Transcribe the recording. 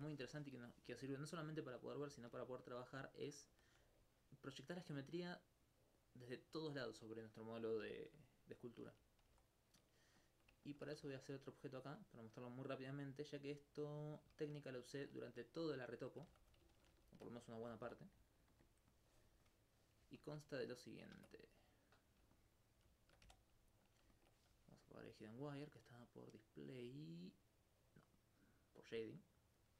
muy interesante y que os sirve no solamente para poder ver, sino para poder trabajar, es proyectar la geometría desde todos lados sobre nuestro modelo de escultura. Y para eso voy a hacer otro objeto acá, para mostrarlo muy rápidamente, ya que esta técnica la usé durante todo el arretopo, o por lo menos una buena parte, y consta de lo siguiente. Vamos a apagar el Hidden Wire, que estaba por Display, no, por Shading.